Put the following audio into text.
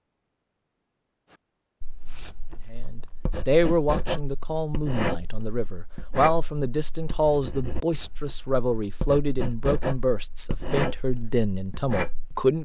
They were watching the calm moonlight on the river, while from the distant halls the boisterous revelry floated in broken bursts of faint-heard din and tumult. Couldn't